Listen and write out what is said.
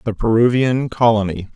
The Peruvian colony.